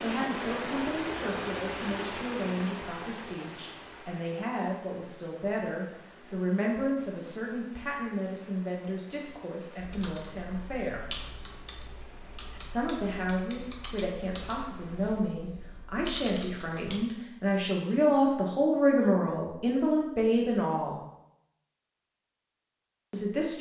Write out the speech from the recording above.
They had a circulating circuit in which to arrange a proper speech, and they had, what was still better, the remembrance of a certain patent medicine vendor's discourse at the Milltown fair. "Some of the houses where they can't possibly know me, I shan't be frightened, and I shall reel off the whole rigmarole, invalid, babe, and all." It was at this